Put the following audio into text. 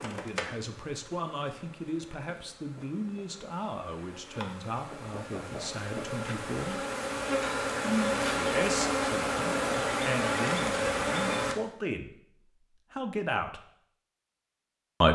And it has oppressed one. I think it is perhaps the gloomiest hour which turns up out of the sad 24. Yes. And then, what then? How get out?